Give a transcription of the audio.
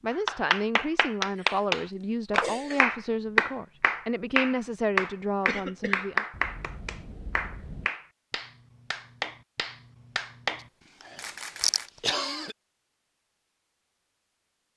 By this time, the increasing line of followers had used up all the officers of the court, and it became necessary to draw upon some of the...